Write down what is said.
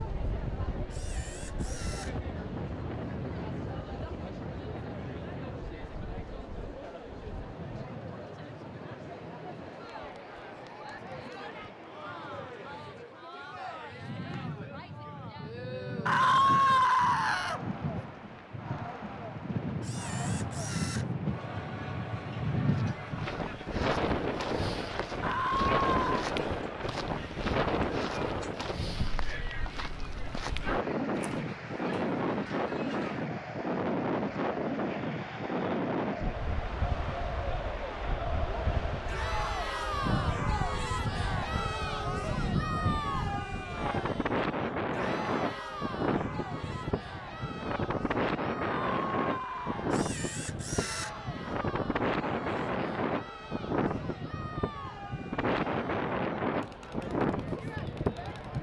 (no speech)